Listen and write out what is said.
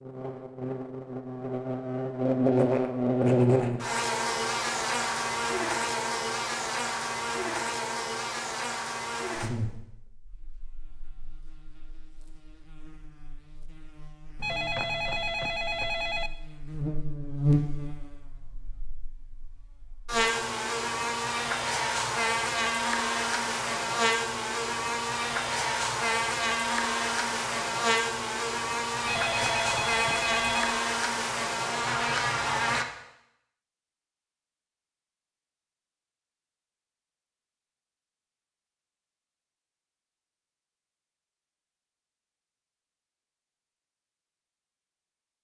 (no speech)